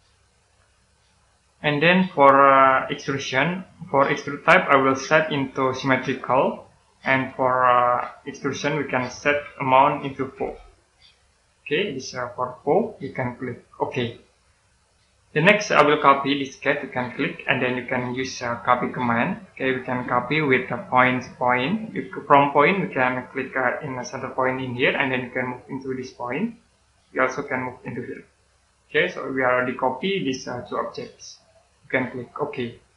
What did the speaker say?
And then for extrusion, for extrude type I will set into symmetrical, and for extrusion we can set amount into 4. Okay, this for 4, you can click OK. The next I will copy this cat, you can click and then you can use copy command. Okay, we can copy with the point. From point we can click in a center point in here, and then you can move into this point. You also can move into here. Okay, so we already copy these 2 objects. You can click OK.